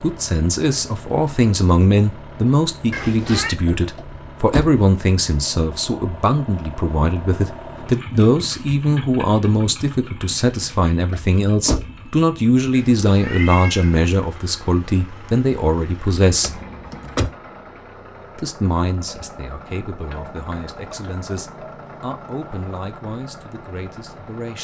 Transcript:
Good sense is, of all things among men, the most equally distributed, for everyone thinks himself so abundantly provided with it, that those even who are the most difficult to satisfy in everything else, do not usually desire a larger measure of this quality than they already possess. The minds, as they are capable of the highest excellences, are open likewise to the greatest aberrations.